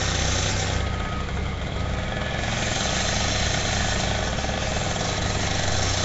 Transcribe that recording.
(no speech)